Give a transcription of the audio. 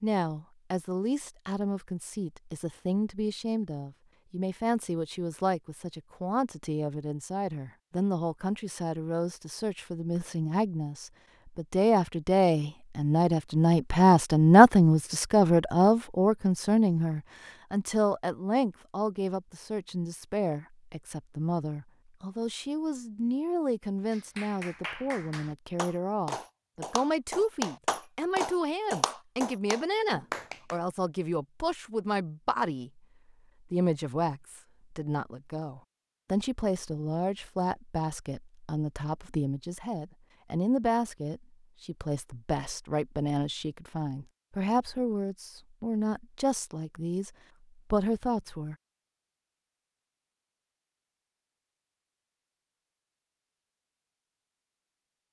Now, as the least atom of conceit is a thing to be ashamed of, you may fancy what she was like with such a quantity of it inside her. Then the whole countryside arose to search for the missing Agnes, but day after day and night after night passed, and nothing was discovered of or concerning her, until at length all gave up the search in despair, except the mother, although she was nearly convinced now that the poor woman had carried her off. "Let go my 2 feet and my 2 hands, and give me a banana, or else I'll give you a push with my body." The image of wax did not let go. Then she placed a large flat basket on the top of the image's head, and in the basket she placed the best ripe bananas she could find. Perhaps her words were not just like these, but her thoughts were.